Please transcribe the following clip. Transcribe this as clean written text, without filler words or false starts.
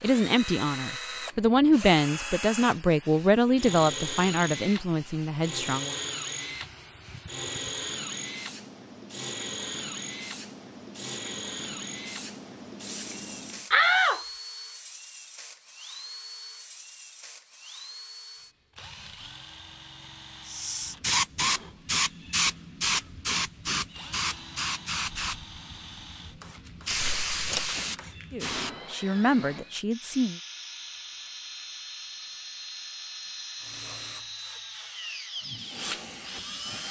It is an empty honor, for the one who bends but does not break will readily develop the fine art of influencing the headstrong one. She remembered that she had seen.